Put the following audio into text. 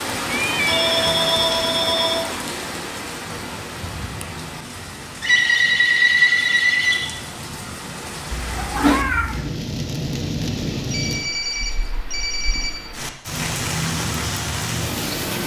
(no speech)